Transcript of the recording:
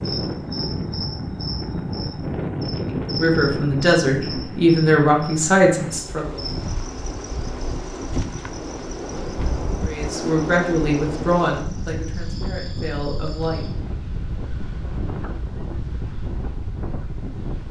River from the desert, even their rocky sides had struggled. Rays were gradually withdrawn like a transparent veil of light.